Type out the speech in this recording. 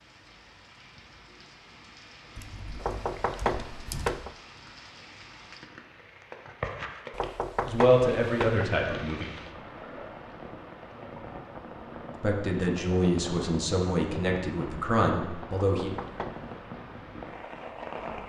As well to every other type of movie. Suspected that Julius was in some way connected with the crime, although he